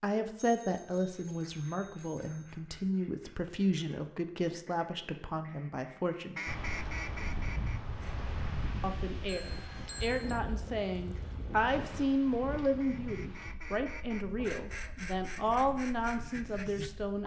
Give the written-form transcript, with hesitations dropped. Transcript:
I have said that Ellison was remarkable in the continuous profusion of good gifts lavished upon him by fortune. Often erred not in saying, I've seen more living beauty, ripe and real, than all the nonsense of their stone